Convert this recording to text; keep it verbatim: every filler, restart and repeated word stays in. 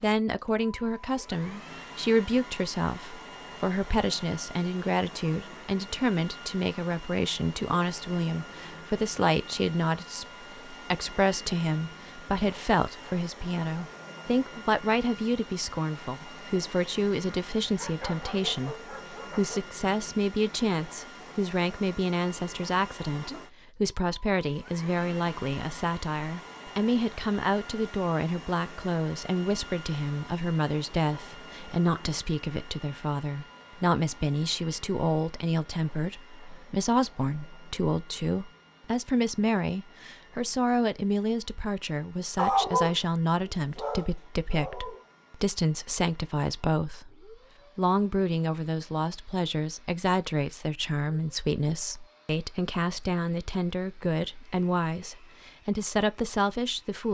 Then, according to her custom, she rebuked herself for her pettishness and ingratitude, and determined to make a reparation to honest William for the slight she had not expressed to him, but had felt for his piano. "Think what right have you to be scornful, whose virtue is a deficiency of temptation, whose success may be a chance, whose rank may be an ancestor's accident, whose prosperity is very likely a satire?" Emmy had come out to the door in her black clothes, and whispered to him of her mother's death, and not to speak of it to their father. Not Miss Binnie, she was too old and ill-tempered. Miss Osborne, too old too. As for Miss Mary, her sorrow at Amelia's departure was such as I shall not attempt to depict. Distance sanctifies both. Long brooding over those lost pleasures exaggerates their charm and sweetness, and cast down the tender, good, and wise, and to set up the selfish, the foolish,